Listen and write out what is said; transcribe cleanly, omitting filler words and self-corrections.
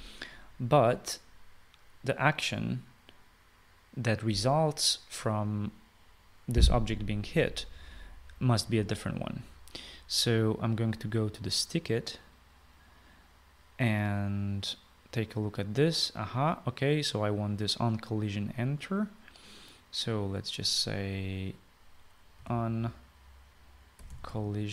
But the action that results from this object being hit must be a different one. So I'm going to go to this ticket and take a look at this. Okay, so I want this on collision enter. So let's just say on collision